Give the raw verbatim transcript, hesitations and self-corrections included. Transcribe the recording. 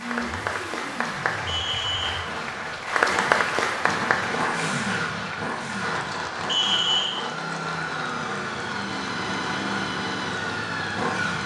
(no speech)